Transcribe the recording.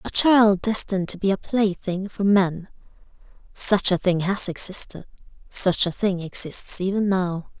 a child destined to be a plaything for men. Such a thing has existed. Such a thing exists even now.